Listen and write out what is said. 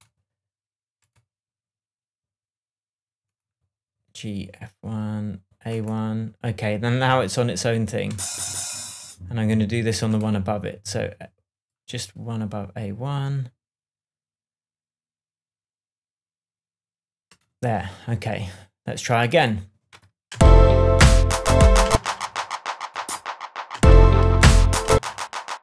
G, F1, A1. Okay, then now it's on its own thing. And I'm going to do this on the one above it. So just one above A1. There, okay. Let's try again.